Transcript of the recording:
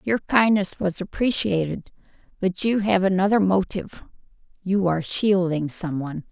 Your kindness was appreciated, but you have another motive. You are shielding someone.